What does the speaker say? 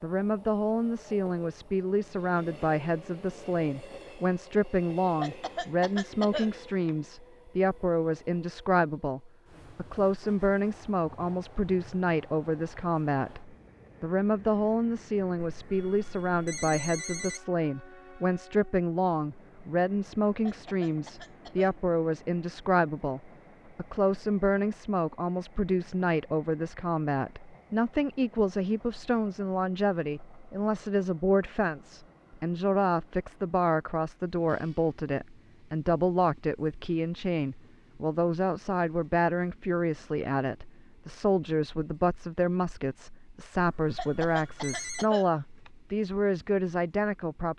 The rim of the hole in the ceiling was speedily surrounded by heads of the slain, whence dripping long, red and smoking streams. The uproar was indescribable. A close and burning smoke almost produced night over this combat. The rim of the hole in the ceiling was speedily surrounded by heads of the slain, whence dripping long, red and smoking streams. The uproar was indescribable. A close and burning smoke almost produced night over this combat. Nothing equals a heap of stones in longevity, unless it is a board fence. Enjolras fixed the bar across the door and bolted it, and double-locked it with key and chain, while those outside were battering furiously at it, the soldiers with the butts of their muskets, the sappers with their axes. Nola, these were as good as identical propositions.